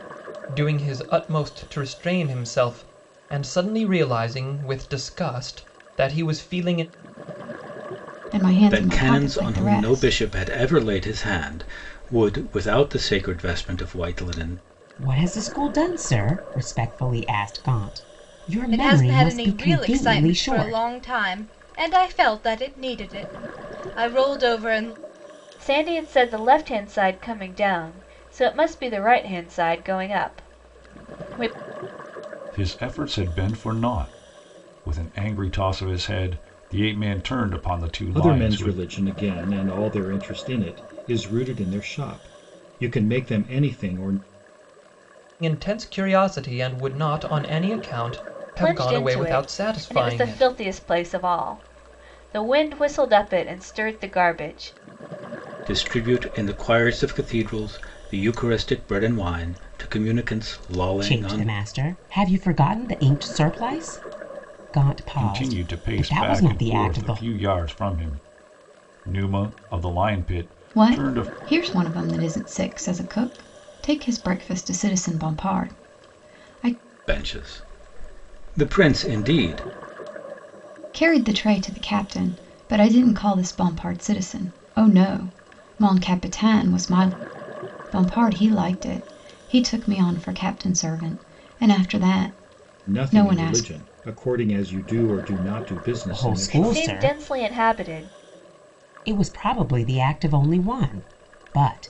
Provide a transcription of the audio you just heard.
doing his utmost to restrain himself, and suddenly realizing with disgust that he was feeling it. And my hands that canons on whom no bishop had ever laid his hand would, without the sacred vestment of white linen. "What has the school done, sir?" respectfully asked Gaunt. "Your memory must be conveniently short." It hasn't had any real excitement for a long time, and I felt that it needed it. I rolled over and... Sandy had said the left-hand side coming down, so it must be the right-hand side going up. His efforts had been for naught. With an angry toss of his head, the ape-man turned upon the two lions. Other men's religion, again, and all their interest in it, is rooted in their shop. You can make them anything or... intense curiosity, and would not, on any account, have gone away without satisfying it. It was the filthiest place of all. The wind whistled up it and stirred the garbage. Distribute in the choirs of cathedrals the Eucharistic bread and wine to communicants lolling Changed on... the master. "Have you forgotten the inked surplice?" Gaunt paused. Continued to pace back and forth a few yards from him. Numa, of the lion pit, "What? Here's one of them that isn't sick," says a cook. "Take his breakfast to Citizen Bompard." Benches. The prince, indeed. "Carried the tray to the captain, but I didn't call this Bompard citizen. Oh no. Mon Capitaine was my... Bompard, he liked it. He took me on for captain servant, and after that, nothing no one in religion, asked... according as you do or do not do business." The whole school, sir. It seemed densely inhabited. "It was probably the act of only one, but